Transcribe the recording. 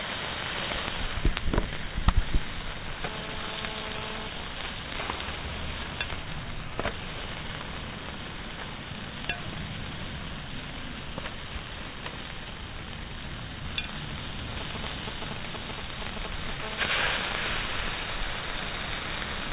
(no speech)